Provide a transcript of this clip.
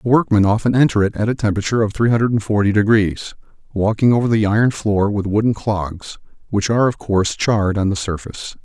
Workmen often enter it at a temperature of 340 degrees, walking over the iron floor with wooden clogs, which are of course charred on the surface.